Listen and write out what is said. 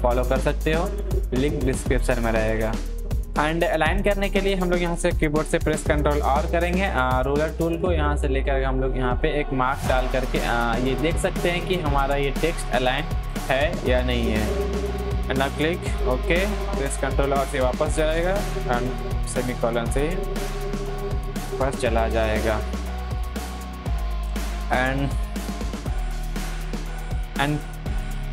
Follow कर सकते हो, लिंक डिस्क्रिप्शन में रहेगा। एंड अलाइन करने के लिए हम लोग यहाँ से कीबोर्ड से प्रेस कंट्रोल आर करेंगे, रूलर टूल को यहाँ से लेकर हम लोग यहाँ पे एक मार्क डाल करके ये देख सकते हैं कि हमारा ये टेक्स्ट अलाइन है या नहीं है। And click okay, press control are से वापस जाएगा एंड सेमीकोलन से बस चला जाएगा। एंड